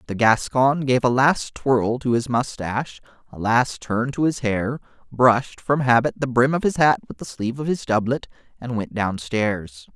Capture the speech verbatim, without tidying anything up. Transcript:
The Gascon gave a last twirl to his mustache, a last turn to his hair, brushed from habit the brim of his hat with the sleeve of his doublet, and went downstairs.